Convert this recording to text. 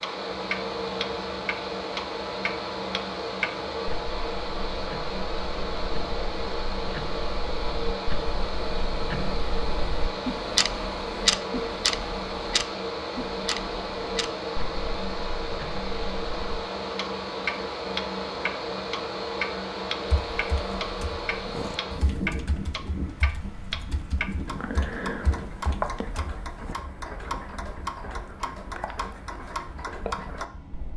(no speech)